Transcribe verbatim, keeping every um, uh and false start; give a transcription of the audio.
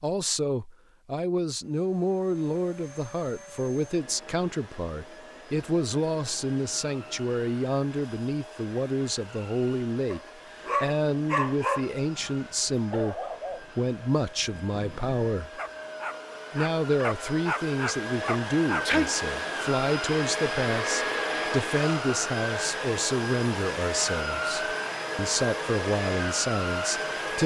Also, I was no more Lord of the Heart, for with its counterpart, it was lost in the sanctuary yonder beneath the waters of the holy lake, and with the ancient symbol went much of my power. Now there are three things that we can do, I said. Fly towards the pass, defend this house, or surrender ourselves. We sat for a while in silence,